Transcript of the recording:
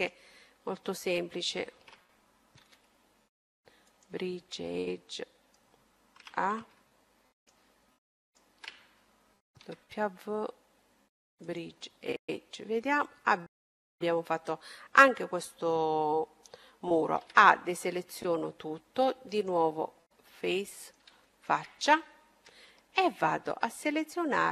molto semplice. Bridge, edge, A, W, bridge, edge. Vediamo, abbiamo fatto anche questo muro. A, deseleziono tutto, di nuovo face, faccia, e vado a selezionare